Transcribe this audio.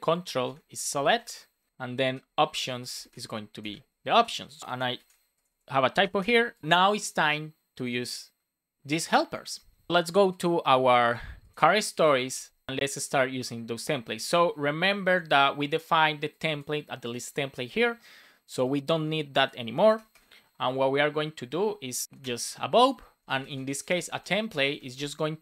control is select, and then options is going to be the options. And I have a typo here. Now it's time to use these helpers. Let's go to our car stories and let's start using those templates. So remember that we defined the template at the list template here, so we don't need that anymore. And what we are going to do is just above, and in this case, a template is just going